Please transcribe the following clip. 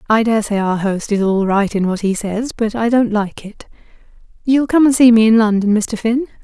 I dare say our host is all right in what he says, but I don't like it. You'll come and see me in London, Mr. Finn?